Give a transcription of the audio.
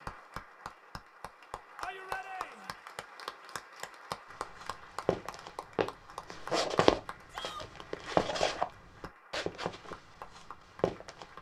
Are you ready?